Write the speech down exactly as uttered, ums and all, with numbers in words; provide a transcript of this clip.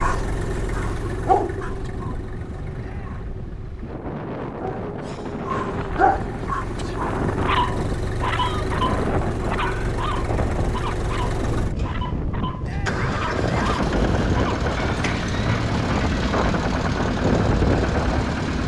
(no speech)